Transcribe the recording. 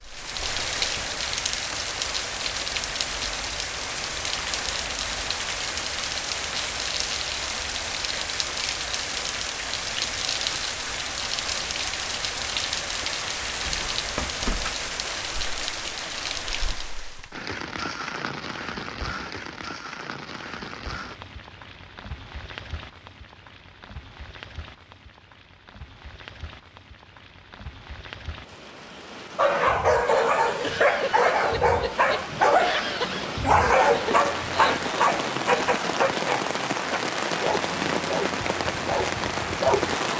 (no speech)